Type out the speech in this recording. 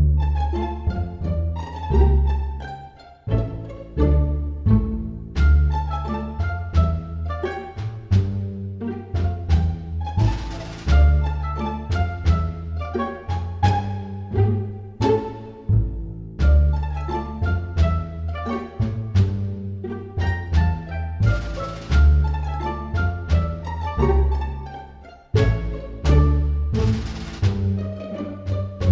(no speech)